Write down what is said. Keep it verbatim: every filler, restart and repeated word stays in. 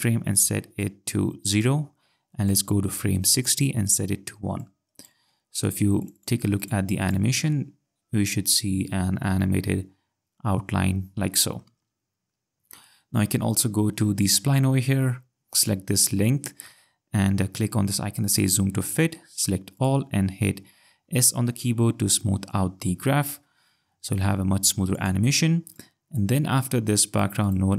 frame and set it to zero. And let's go to frame sixty and set it to one. So if you take a look at the animation, we should see an animated outline like so. Now you can also go to the spline over here, select this length, and uh, click on this icon that says zoom to fit, select all and hit S on the keyboard to smooth out the graph. So you'll have a much smoother animation. And then after this background node,